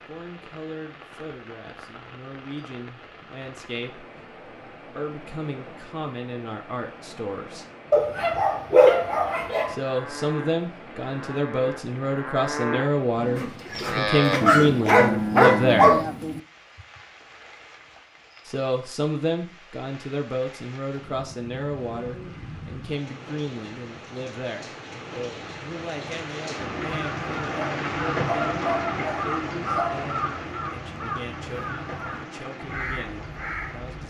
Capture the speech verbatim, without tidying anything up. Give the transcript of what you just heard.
Foreign-colored photographs of Norwegian landscape are becoming common in our art stores. So some of them got into their boats and rowed across the narrow water and came to Greenland and lived there. So some of them got into their boats and rowed across the narrow water and came to Greenland and lived there. So we're like every other man and it began choking, choking again.